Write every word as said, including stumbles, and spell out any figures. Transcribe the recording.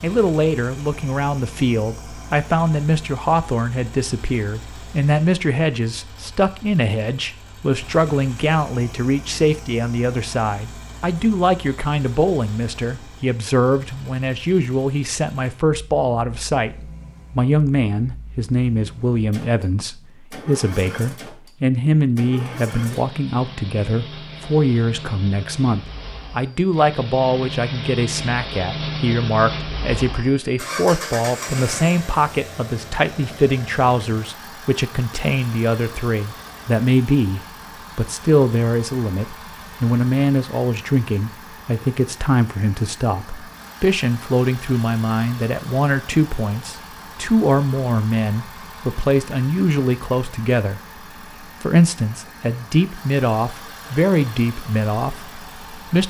A little later, looking around the field, I found that Mister Hawthorne had disappeared, and that Mister Hedges, stuck in a hedge, was struggling gallantly to reach safety on the other side. "I do like your kind of bowling, mister," he observed, when as usual he sent my first ball out of sight. My young man, his name is William Evans, is a baker, and him and me have been walking out together four years come next month. "I do like a ball which I can get a smack at," he remarked as he produced a fourth ball from the same pocket of his tightly fitting trousers which had contained the other three. "That may be, but still there is a limit, and when a man is always drinking, I think it's time for him to stop." Suspicion floating through my mind that at one or two points, two or more men were placed unusually close together. For instance, at deep mid-off, very deep mid-off, Mister